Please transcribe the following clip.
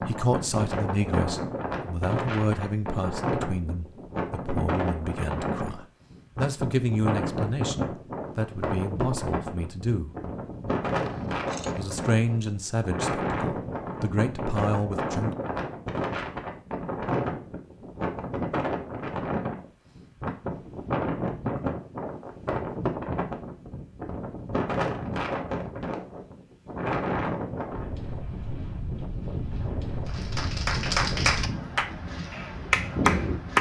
He caught sight of the negress, and without a word having passed between them, the poor woman began to cry. As for giving you an explanation, that would be impossible for me to do. It was a strange and savage spectacle. The great pile with